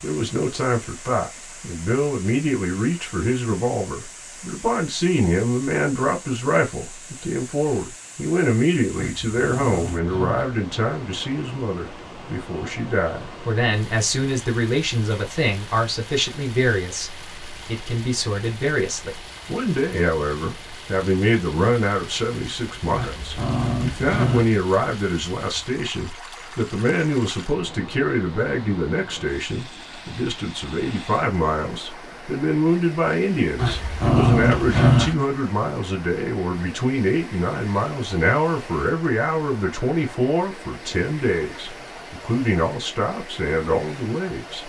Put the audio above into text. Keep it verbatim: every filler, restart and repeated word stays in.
There was no time for thought, and Bill immediately reached for his revolver. But upon seeing him, the man dropped his rifle and came forward. He went immediately to their home and arrived in time to see his mother before she died. For then, as soon as the relations of a thing are sufficiently various, it can be sorted variously. One day, however, having made the run out of seventy-six miles, he found when he arrived at his last station that the man who was supposed to carry the bag to the next station, a distance of eighty-five miles, had been wounded by Indians. It was an average of two hundred miles a day, or between eight and nine miles an hour for every hour of the twenty-four for ten days, including all stops and all delays.